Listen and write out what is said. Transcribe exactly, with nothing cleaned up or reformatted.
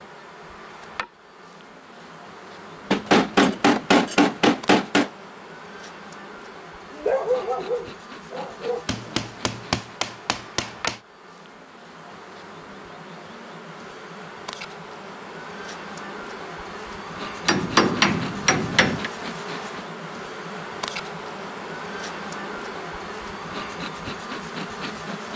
(no speech)